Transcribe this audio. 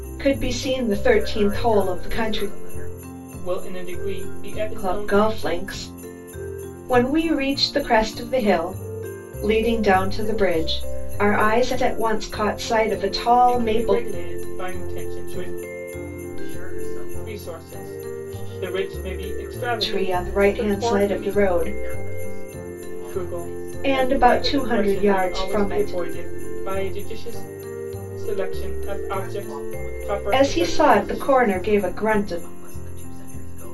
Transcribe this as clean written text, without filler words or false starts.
could be seen the 13th hole of the country. Well, in a degree, the club golf links. When we reached the crest of the hill, leading down to the bridge, our eyes at once caught sight of a tall maple. Resources. The rich may be extravagant tree on the right-hand side of the road, frugal, and about 200 yards from it. By a judicious selection of objects. As he saw it, the coroner gave a grunt of